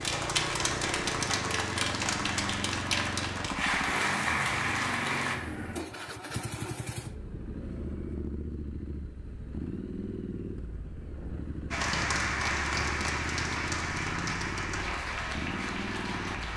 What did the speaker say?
(no speech)